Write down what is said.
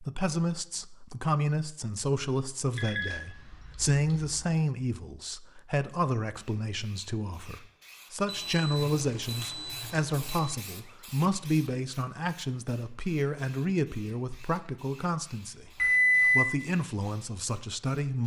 The pessimists, the communists and socialists of that day, seeing the same evils, had other explanations to offer. Such generalizations as are possible must be based on actions that appear and reappear with practical constancy. What the influence of such a study